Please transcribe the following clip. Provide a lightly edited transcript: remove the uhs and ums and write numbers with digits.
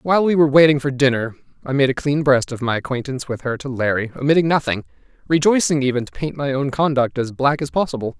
While we were waiting for dinner, I made a clean breast of my acquaintance with her to Larry, omitting nothing, rejoicing even to paint my own conduct as black as possible.